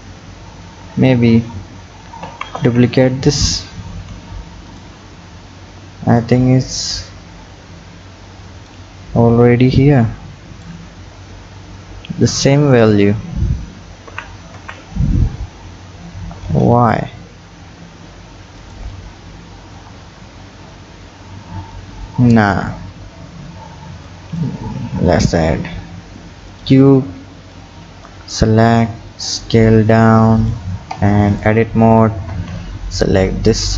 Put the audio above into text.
maybe duplicate this. I think it's already here, the same value. Why? Nah, let's add cube, select, scale down, and edit mode. Select this